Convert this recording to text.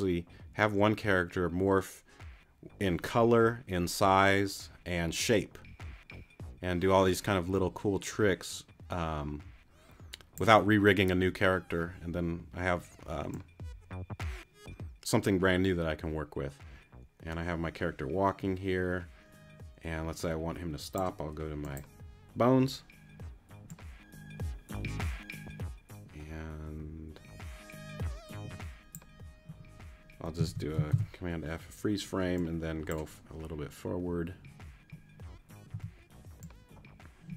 have one character morph in color, in size, and shape, and do all these kind of little cool tricks without re-rigging a new character. And then I have something brand new that I can work with. And I have my character walking here, and let's say I want him to stop. I'll go to my bones, and I'll just do a Command F, freeze frame, and then go a little bit forward.